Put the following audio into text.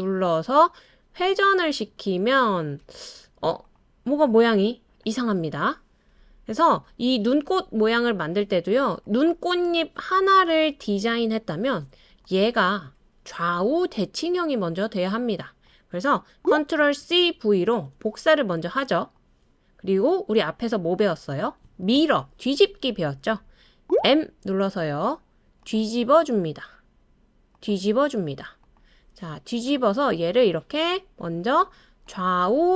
눌러서 회전을 시키면 뭐가 모양이 이상합니다. 그래서 이 눈꽃 모양을 만들 때도요, 눈꽃잎 하나를 디자인했다면 얘가 좌우 대칭형이 먼저 돼야 합니다. 그래서 Ctrl C, V로 복사를 먼저 하죠. 그리고 우리 앞에서 뭐 배웠어요? 밀어, 뒤집기 배웠죠? M 눌러서요, 뒤집어 줍니다. 뒤집어 줍니다. 자, 뒤집어서 얘를 이렇게 먼저 좌우